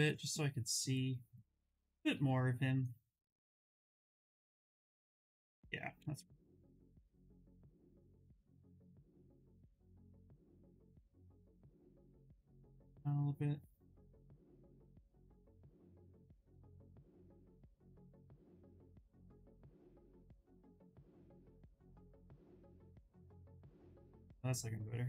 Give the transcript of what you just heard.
bit just so I could see a bit more of him. Yeah, that's a little bit. That's looking better.